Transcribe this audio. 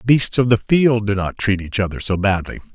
Beasts of the field do not treat each other so badly.